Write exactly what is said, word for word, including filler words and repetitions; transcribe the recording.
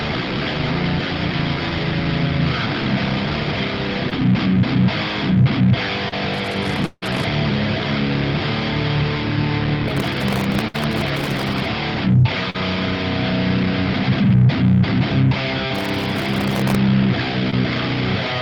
(no speech)